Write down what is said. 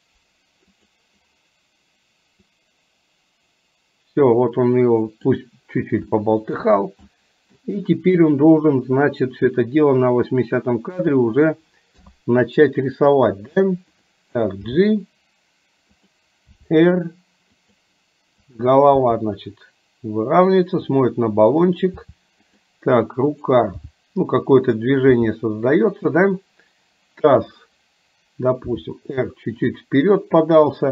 Все, вот он его пусть чуть-чуть поболтыхал. И теперь он должен, значит, все это дело на 80-м кадре уже начать рисовать. Да? Так, G, R, голова, значит, выравнивается, смотрит на баллончик. Так, рука, ну, какое-то движение создается, да? Таз, допустим, R чуть-чуть вперед подался.